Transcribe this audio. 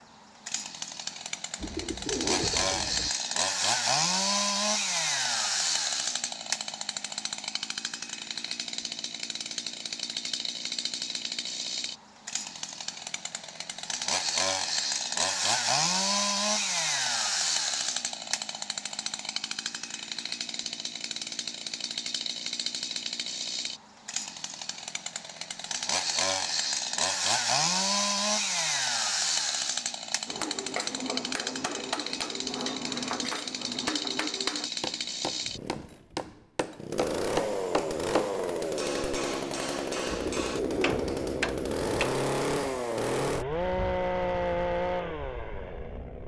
(no speech)